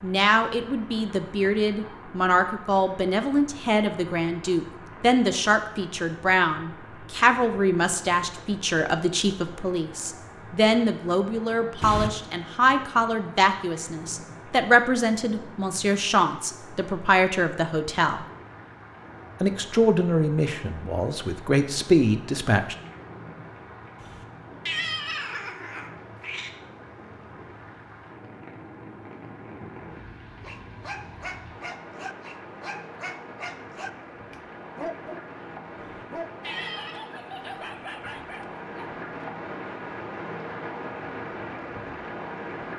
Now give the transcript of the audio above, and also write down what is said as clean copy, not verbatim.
Now it would be the bearded, monarchical, benevolent head of the Grand Duke, then the sharp-featured, brown, cavalry-mustached feature of the Chief of Police, then the globular, polished, and high-collared vacuousness that represented Monsieur Chance, the proprietor of the hotel. An extraordinary mission was, with great speed, dispatched.